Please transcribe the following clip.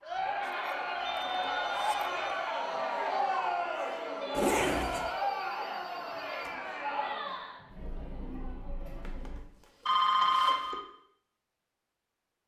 (no speech)